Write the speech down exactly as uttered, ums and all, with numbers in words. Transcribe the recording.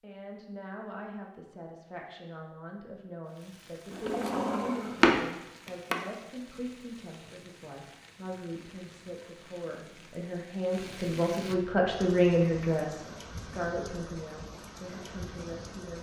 And now I have the satisfaction, Armand, of knowing that the day has the most complete contempt of his life. Marguerite turned sick with horror, and her hands convulsively clutched the ring in her dress. Scarlet Pimpernel, then her rescue